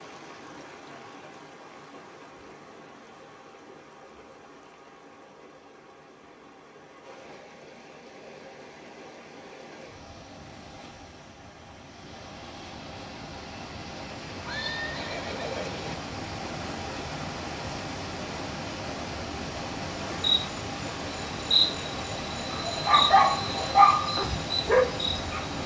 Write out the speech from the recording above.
(no speech)